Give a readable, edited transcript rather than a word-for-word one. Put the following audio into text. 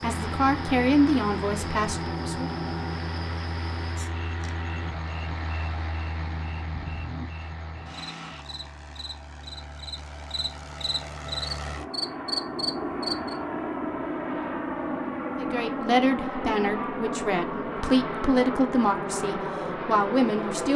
as the car carrying the envoy's passengers. The great lettered banner which read, "Complete political democracy," while women were still